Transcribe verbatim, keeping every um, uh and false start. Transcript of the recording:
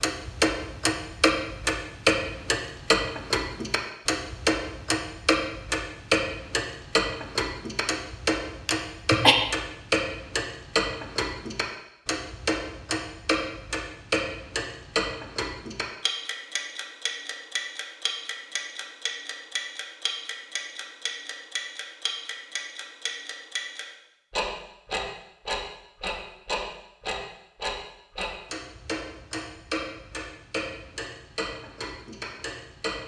(no speech)